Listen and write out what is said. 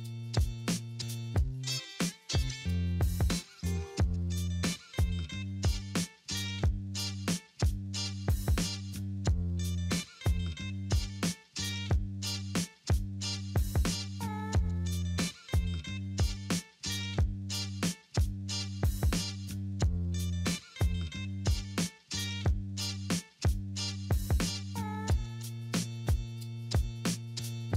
(no speech)